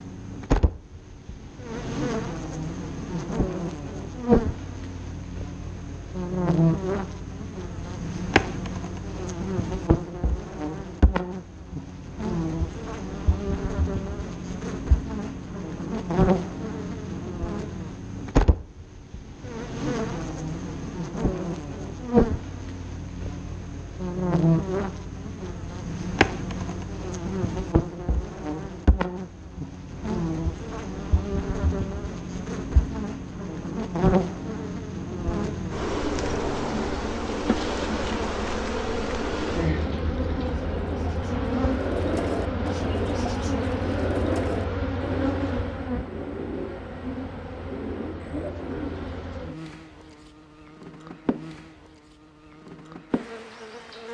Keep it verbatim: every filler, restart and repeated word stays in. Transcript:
(no speech)